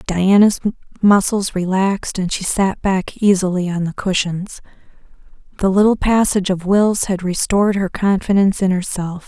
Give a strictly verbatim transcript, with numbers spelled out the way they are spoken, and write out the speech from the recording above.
Diana's muscles relaxed and she sat back easily on the cushions. The little passage of Will's had restored her confidence in herself.